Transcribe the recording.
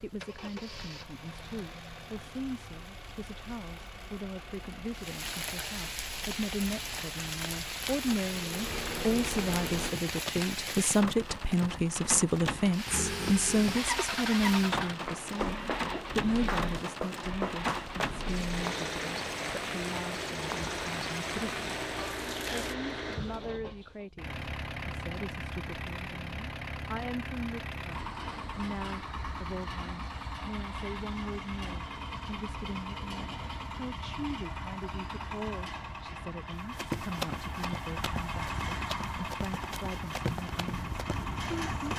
It was a clandestine appointment too. They seemed so, because Charles, although a frequent visitor at her house, had never met Kevin there. Ordinarily, all survivors of a defeat were subject to penalties of civil offence, and so this was quite an unusual proceeding. But no writer was not dangerous to experience such a large and citizen. Kevin, the mother of Eucrates, he said as he stood before her. I am from Ritka, and now, of all times, may I say one word more? He whispered in her ear. How truly kind of you to call, she said at last, coming up to him with her hands outstretched and frank fragments in her hands. Who is this